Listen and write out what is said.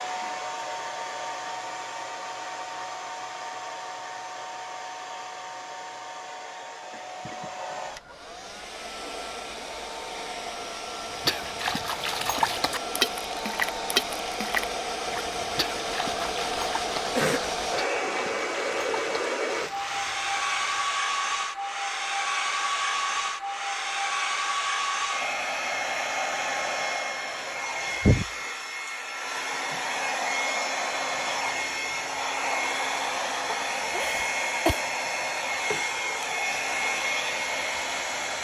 (no speech)